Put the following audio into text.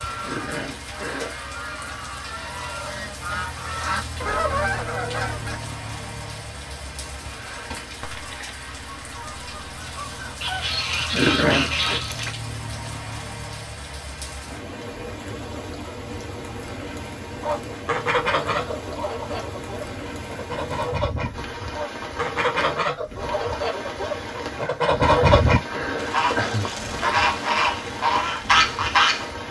(no speech)